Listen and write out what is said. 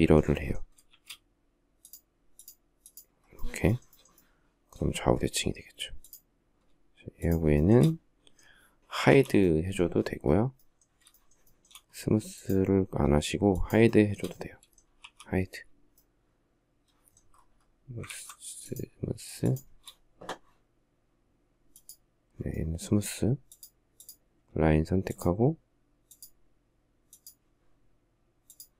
밀어를 해요. 이렇게. 그럼 좌우 대칭이 되겠죠. 얘하고 얘는 하이드 해줘도 되고요. 스무스를 안 하시고 하이드 해줘도 돼요. 하이드. 스무스. 네, 얘는 스무스. 라인 선택하고